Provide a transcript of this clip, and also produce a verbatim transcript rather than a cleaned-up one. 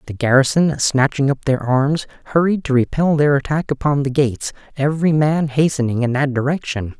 The garrison, snatching up their arms, hurried to repel their attack upon the gates, every man hastening in that direction.